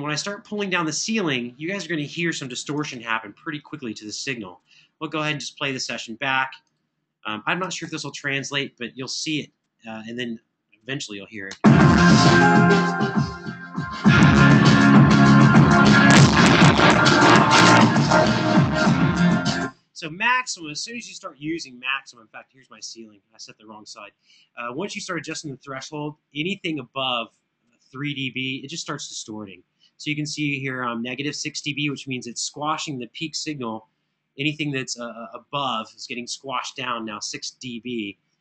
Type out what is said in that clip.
When I start pulling down the ceiling, you guys are going to hear some distortion happen pretty quickly to the signal. We'll go ahead and just play the session back. I'm not sure if this will translate, but you'll see it, and then eventually you'll hear it. So maximum, as soon as you start using maximum, in fact, here's my ceiling. I set the wrong side. Once you start adjusting the threshold, anything above 3 dB, it just starts distorting. So you can see here negative 6 dB, which means it's squashing the peak signal. Anything that's above is getting squashed down now 6 dB.